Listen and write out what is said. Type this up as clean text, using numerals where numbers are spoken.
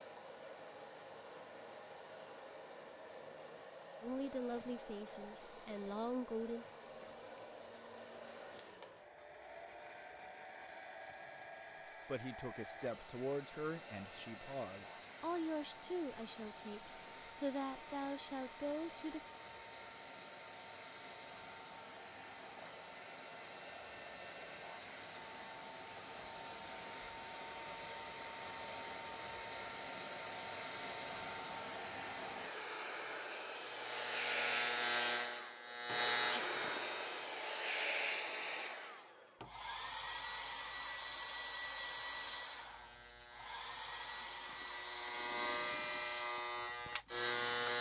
Only the lovely faces and long golden But he took a step towards her, and she paused. All yours too I shall take, so that thou shalt go to the